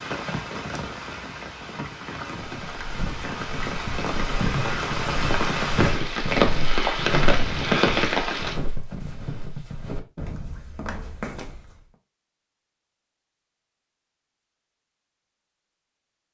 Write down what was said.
(no speech)